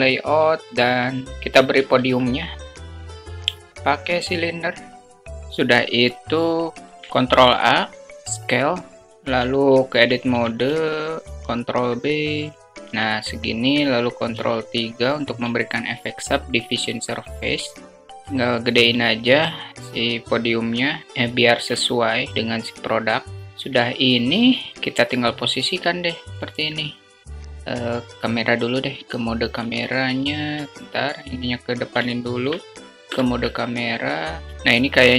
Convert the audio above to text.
layout, dan kita beri podiumnya pakai silinder. Sudah itu Ctrl A, scale, lalu ke edit mode, Ctrl B. Nah segini, lalu Ctrl 3 untuk memberikan efek sub division surface. Tinggal gedein aja si podiumnya biar sesuai dengan si produk. Sudah ini kita tinggal posisikan deh seperti ini. Kamera dulu deh, ke mode kameranya. Bentar, ininya ke depanin dulu, ke mode kamera. Nah ini kayaknya